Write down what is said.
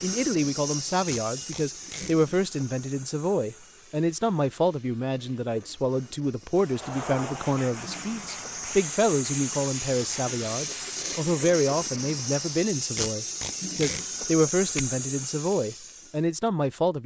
In Italy, we call them Savoyards because they were first invented in Savoy. And it's not my fault if you imagined that I'd swallowed 2 of the porters to be found at the corner of the streets. Big fellows whom we call in Paris Savoyards, although very often they've never been in Savoy, because they were first invented in Savoy. And it's not my fault if